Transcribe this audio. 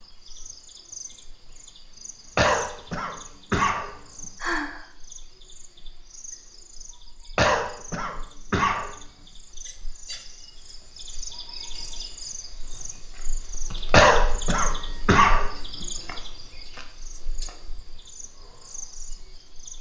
(no speech)